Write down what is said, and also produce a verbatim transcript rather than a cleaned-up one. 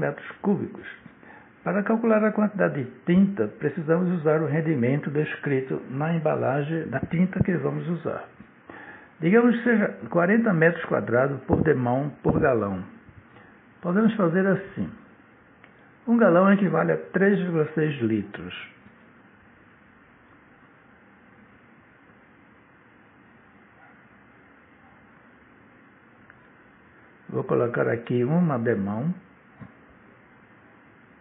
metros cúbicos. Para calcular a quantidade de tinta, precisamos usar o rendimento descrito na embalagem da tinta que vamos usar. Digamos que seja quarenta metros quadrados por demão por galão. Podemos fazer assim. Um galão equivale a três vírgula seis litros. Vou colocar aqui uma demão.